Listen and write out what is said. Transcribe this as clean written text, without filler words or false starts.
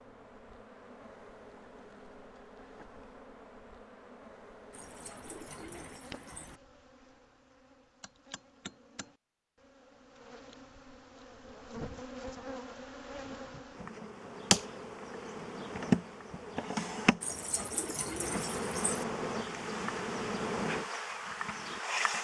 (no speech)